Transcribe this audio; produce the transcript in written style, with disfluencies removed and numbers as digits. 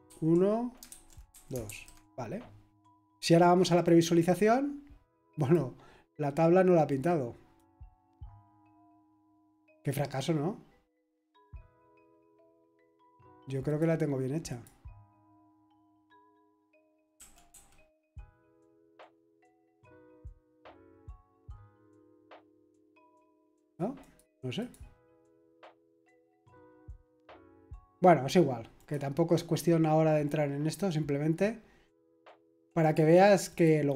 1, 2. Vale. Si ahora vamos a la previsualización, bueno, la tabla no la ha pintado. Qué fracaso, ¿no? Yo creo que la tengo bien hecha. ¿No? No sé. Bueno, es igual, que tampoco es cuestión ahora de entrar en esto, simplemente para que veas que lo